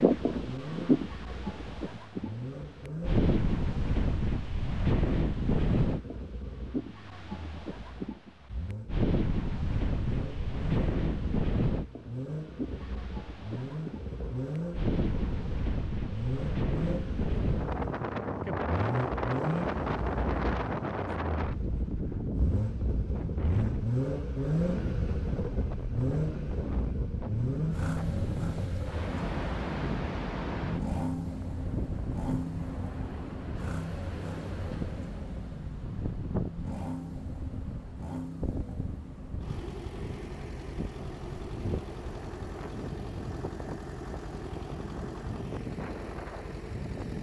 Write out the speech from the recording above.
(no speech)